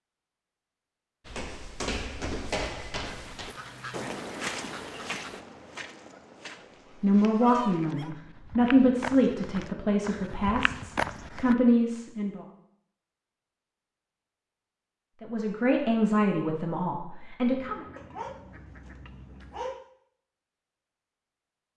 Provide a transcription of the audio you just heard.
No more walking room. Nothing but sleep to take the place of the pasts, companies, and balls. That was a great anxiety with them all, and to come.